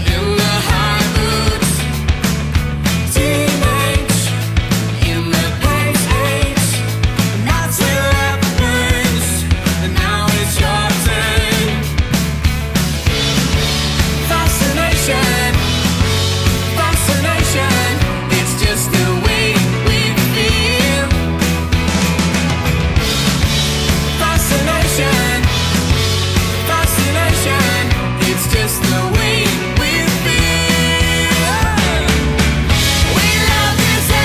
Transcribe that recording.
(no speech)